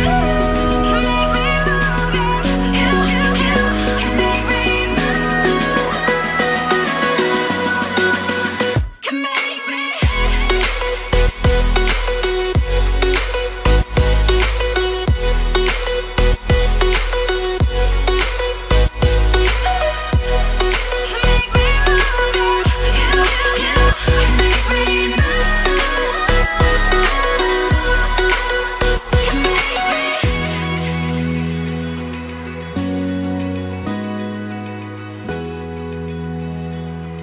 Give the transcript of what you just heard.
(no speech)